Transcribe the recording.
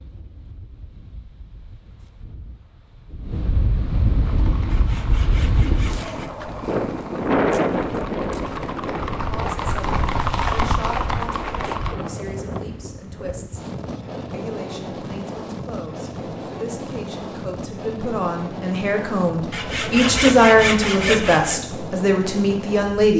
Lost Sight was shot constantly through a series of leaps and twists. Regulation cleaned to its clothes. For this occasion coats had been put on and hair combed, each desiring to look his best, as they were to meet the young lady